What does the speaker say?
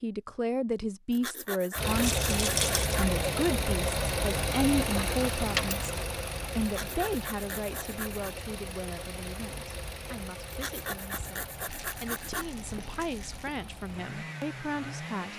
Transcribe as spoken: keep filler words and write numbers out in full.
He declared that his beasts were as honest beasts and as good beasts as any in the whole province, and that they had a right to be well treated wherever they went. I must visit him, he said, and obtain some pious grant from him. He rake round his hat